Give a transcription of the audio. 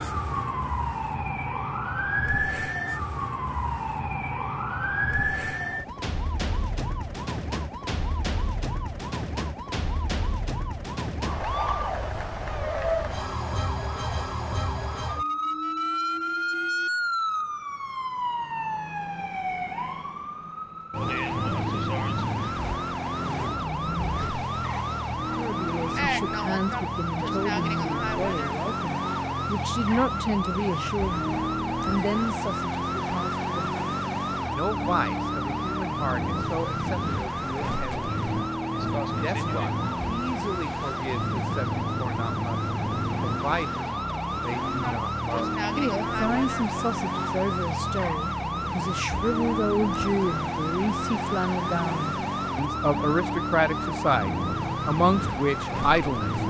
Which did not tend to reassure him, and then the sausages were passed to him. No vice of the human heart is so acceptable to it as you. A despot easily forgives his subjects for not loving, provided they do not love. Here, frying some sausages over a stove, was a shriveled old Jew in a greasy flannel gown. Of aristocratic society, amongst which idleness